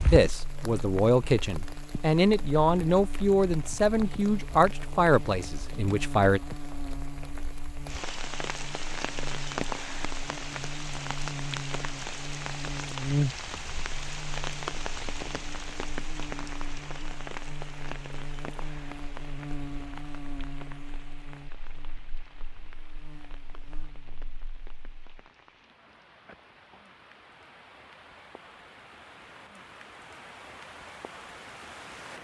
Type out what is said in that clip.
This was the royal kitchen, and in it yawned no fewer than 7 huge arched fireplaces in which fire...